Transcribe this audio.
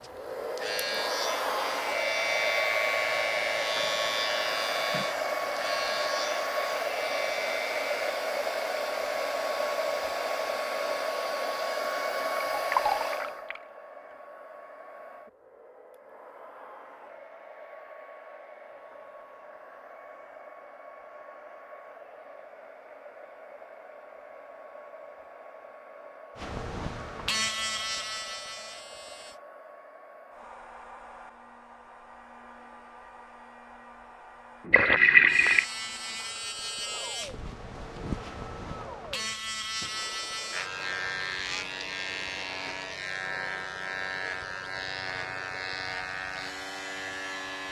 (no speech)